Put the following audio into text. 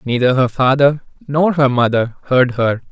Neither her father nor her mother heard her.